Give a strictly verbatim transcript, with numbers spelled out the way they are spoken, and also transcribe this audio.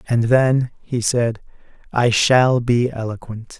And then he said, I shall be eloquent.